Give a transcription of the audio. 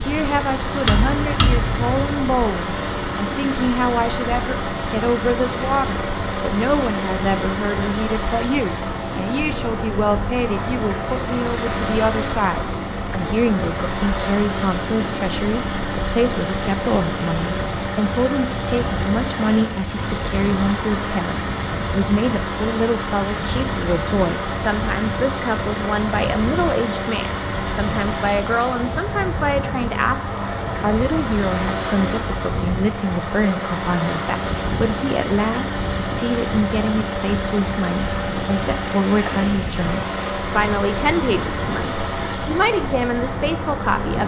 Here have I stood 100 years cold and bold, and thinking how I should ever get over this water, but no one has ever heard or heeded but you, and you shall be well paid if you will put me over to the other side." On hearing this, the king carried Tom to his treasury, the place where he kept all his money, and told him to take as much money as he could carry home to his parents, which made the poor little fellow caper with joy. Sometimes this cup was won by a middle-aged man, sometimes by a girl, and sometimes by a trained athlete. Our little hero had some difficulty in lifting the burden upon his back, but he at last succeeded in getting it placed to his mighty, and set forward on his journey. Finally, 10 pages of money. You might examine this faithful copy of